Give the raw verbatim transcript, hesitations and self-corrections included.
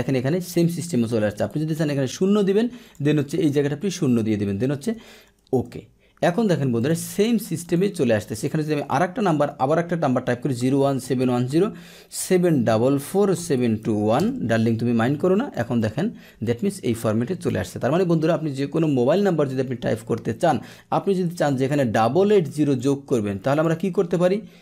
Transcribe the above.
দেখেন এখানে সেম সিস্টেমে চলে আসছে। আপনি যদি চান এখানে শূন্য দিবেন, দেন হচ্ছে এই জায়গাটা আপনি শূন্য দিয়ে দেবেন, দেন হচ্ছে ওকে। এখন দেখেন বন্ধুরা সেম সিস্টেমে চলে আসছে। সেখানে যদি আমি আর একটা নাম্বার আবার একটা নাম্বার টাইপ করি zero one seven one zero seven double four seven two one, darling তুমি মাইন্ড করো না। এখন দেখেন দ্যাট মিনস এই ফরম্যাটে চলে আসছে। তার মানে বন্ধুরা আপনি যে কোনো মোবাইল নাম্বার যদি আপনি টাইপ করতে চান, আপনি যদি চান যে এখানে ডাবল এইট জিরো যোগ করবেন, তাহলে আমরা কি করতে পারি,